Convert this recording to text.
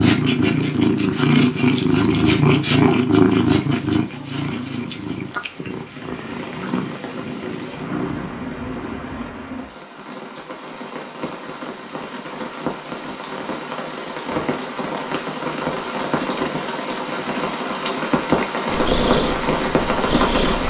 (no speech)